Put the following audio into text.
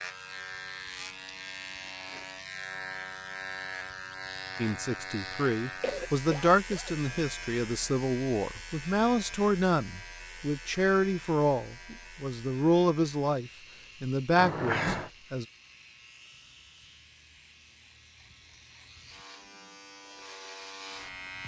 1863 was the darkest in the history of the Civil War. With malice toward none, with charity for all, was the rule of his life in the backwoods as